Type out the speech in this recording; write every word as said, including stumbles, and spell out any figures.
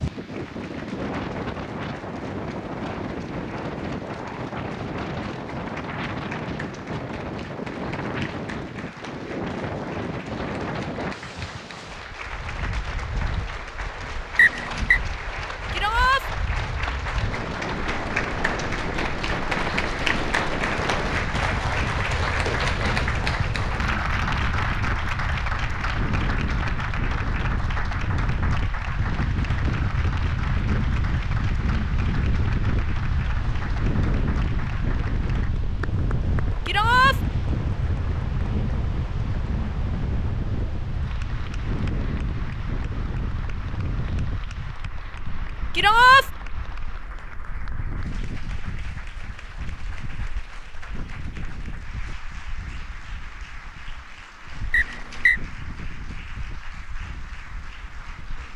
Get off!